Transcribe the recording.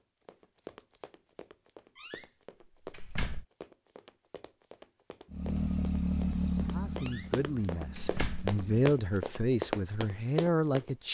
Passing goodliness, and veiled her face with her hair like a